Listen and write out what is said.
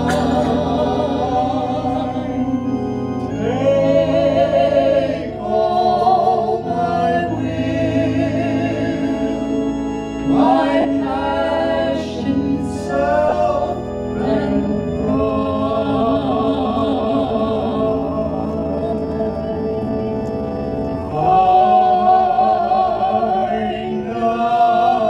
(no speech)